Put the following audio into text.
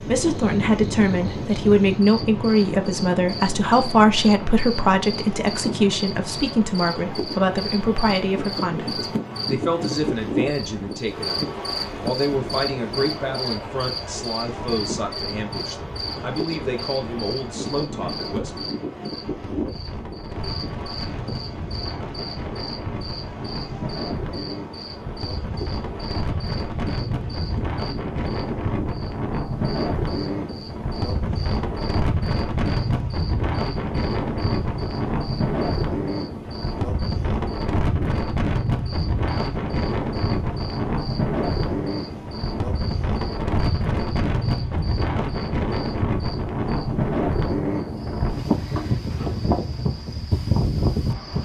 Mr. Thornton had determined that he would make no inquiry of his mother as to how far she had put her project into execution of speaking to Margaret about the impropriety of her conduct. They felt as if an advantage had been taken of them. While they were fighting a great battle in front, sly foes sought to ambush them. I believe they called him Old Slow Talk at Westwood.